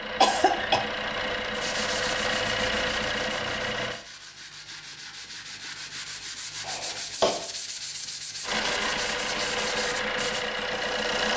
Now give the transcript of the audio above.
(no speech)